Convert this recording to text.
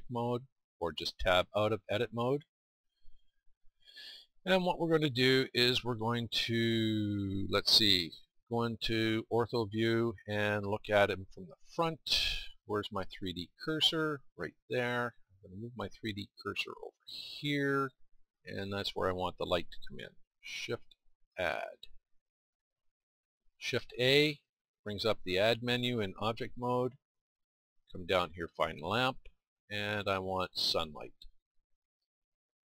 mode, or just tab out of edit mode. And what we're going to do is we're going to, go into ortho view and look at it from the front. Where's my 3D cursor? Right there. I'm going to move my 3D cursor over here, and that's where I want the light to come in. Shift add. Shift A brings up the add menu in object mode. Come down here, find lamp, and I want sunlight.